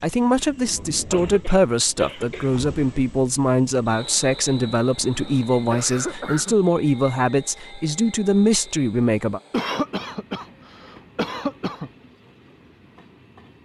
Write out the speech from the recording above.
I think much of this distorted perverse stuff that grows up in people's minds about sex and develops into evil vices and still more evil habits is due to the mystery we make about